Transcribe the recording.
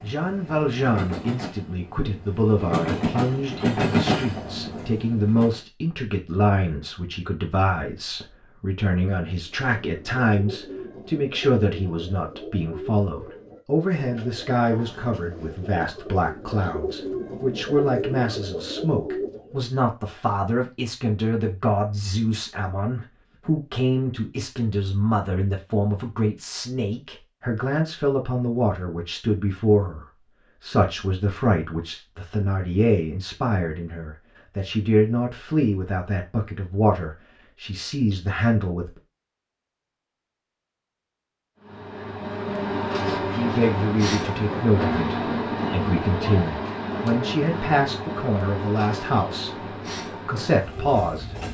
Jean Valjean instantly quitted the boulevard and plunged into the streets, taking the most intricate lines which he could devise, returning on his track at times to make sure that he was not being followed. Overhead the sky was covered with vast black clouds, which were like masses of smoke. Was not the father of Iskander the god Zeus Ammon, who came to Iskander's mother in the form of a great snake? Her glance fell upon the water which stood before her. Such was the fright which the Thénardier inspired in her, that she dared not flee without that bucket of water. She seized the handle with... He begged the reader to take note of it, and we continue. When she had passed the corner of the last house, Cosette paused.